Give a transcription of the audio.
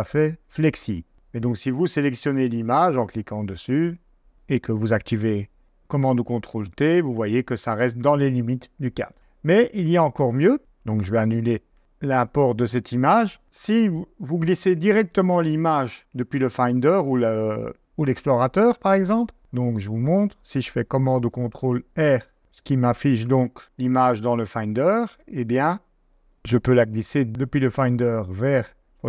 fait flexible. Et donc, si vous sélectionnez l'image en cliquant dessus et que vous activez commande ou CTRL-T, vous voyez que ça reste dans les limites du cadre. Mais il y a encore mieux, donc je vais annuler l'import de cette image. Si vous glissez directement l'image depuis le Finder ou l'explorateur, par exemple, donc je vous montre, si je fais commande ou CTRL-R, ce qui m'affiche donc l'image dans le Finder, eh bien, je peux la glisser depuis le Finder vers